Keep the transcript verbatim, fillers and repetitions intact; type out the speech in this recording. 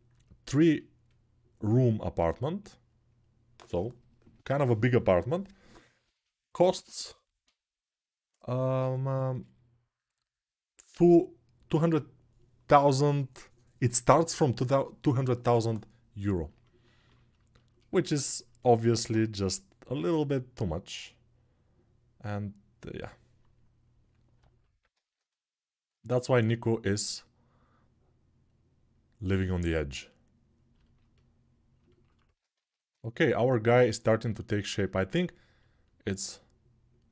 three room apartment, so kind of a big apartment, costs um, um, two hundred thousand. It starts from two hundred thousand euro, which is obviously just a little bit too much. And uh, yeah, that's why Nico is living on the edge. Okay, our guy is starting to take shape. I think it's